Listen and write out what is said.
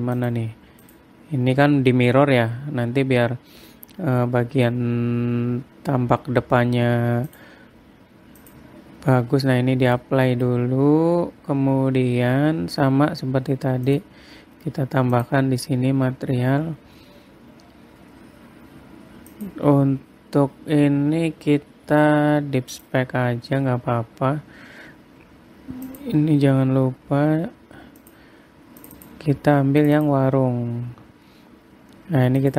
Mana nih? Ini kan di mirror ya, nanti biar bagian tampak depannya bagus. Nah ini di apply dulu, kemudian sama seperti tadi kita tambahkan di sini material. Untuk ini kita deep spec aja, nggak apa-apa. Ini jangan lupa kita ambil yang warung. Nah ini kita